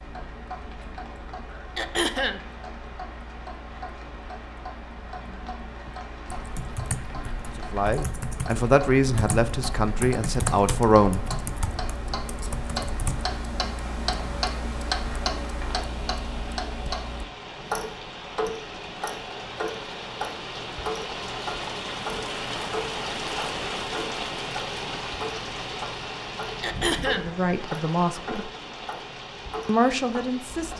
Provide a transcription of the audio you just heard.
And for that reason had left his country and set out for Rome. The right of the Mosque. Marshal had insisted